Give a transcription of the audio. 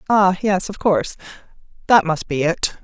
Ah, yes, of course. That must be it.